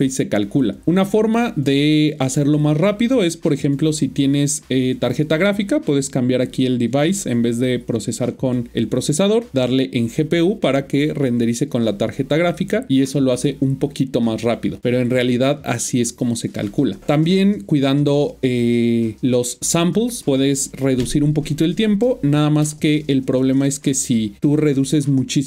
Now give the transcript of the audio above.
se calcula. Una forma de hacerlo más rápido es, por ejemplo, si tienes tarjeta gráfica, puedes cambiar aquí el device en vez de procesar con el procesador, darle en GPU para que renderice con la tarjeta gráfica y eso lo hace un poquito más rápido, pero en realidad así es como se calcula. También cuidando los samples puedes reducir un poquito el tiempo, nada más que el problema es que si tú reduces muchísimo